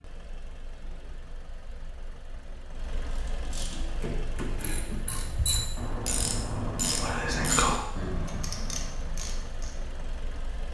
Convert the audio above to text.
(no speech)